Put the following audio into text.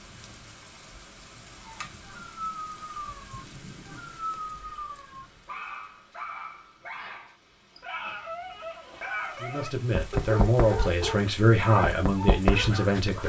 We must admit that their moral place ranks very high among the nations of antiquity.